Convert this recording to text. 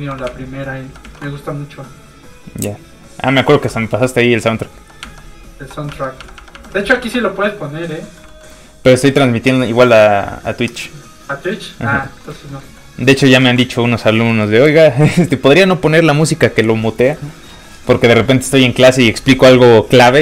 la primera y me gusta mucho. Ya. Me acuerdo que hasta me pasaste ahí el soundtrack. El soundtrack. De hecho aquí sí lo puedes poner, Pero estoy transmitiendo igual a Twitch. ¿A Twitch? Ajá. Entonces no. De hecho ya me han dicho unos alumnos de, oiga, podría no poner la música que lo mutea, porque de repente estoy en clase y explico algo clave